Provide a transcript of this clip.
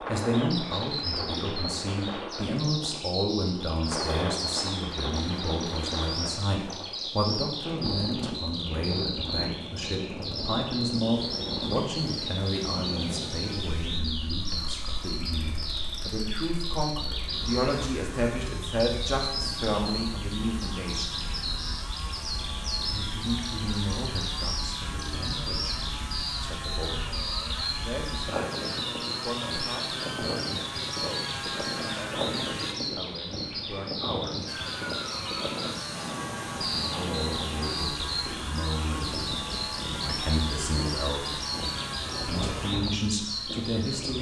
As they moved out into the open sea, the Emeralds all went downstairs to see what their new boat was like inside, while the Doctor leaned on the rail at the back of the ship with a pipe in his mouth, watching the Canary Islands fade away in the blue dusk of the evening. But the truth conquered. Theology established itself just as firmly on the new foundation. You didn't even know that ducks were a language, said the boy. There's a cycle for my heart and burning for an hour. I can't listen without. Most Polynesians took their history